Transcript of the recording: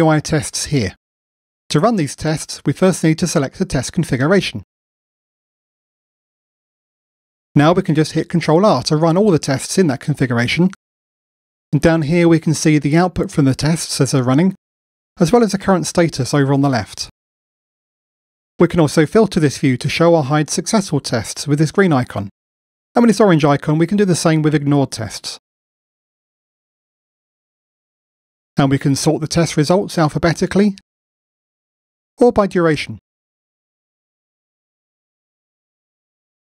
UI tests here. To run these tests, we first need to select the test configuration. Now we can just hit Ctrl-R to run all the tests in that configuration. And down here we can see the output from the tests as they're running, as well as the current status over on the left. We can also filter this view to show or hide successful tests with this green icon. And with this orange icon we can do the same with ignored tests. And we can sort the test results alphabetically or by duration.